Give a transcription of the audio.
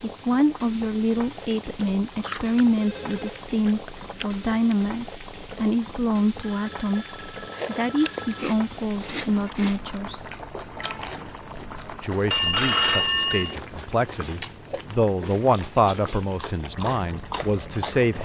If one of your little ape men experiments with steam or dynamite and is blown to atoms, that is his own fault, not nature's. The situation reached such a stage of complexity, though the one thought uppermost in his mind was to save